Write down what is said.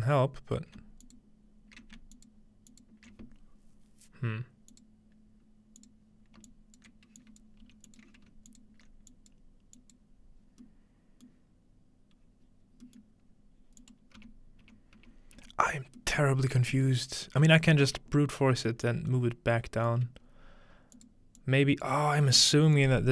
help, but I'm terribly confused. I mean, I can just brute force it and move it back down. Maybe, I'm assuming that